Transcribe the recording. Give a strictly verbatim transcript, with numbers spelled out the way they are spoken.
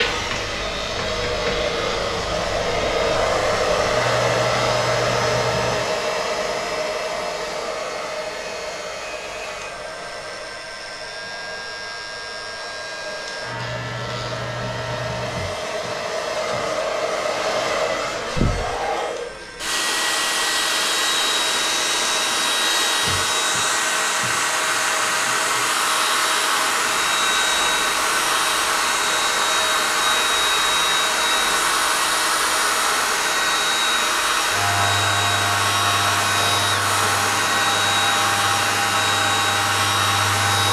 (no speech)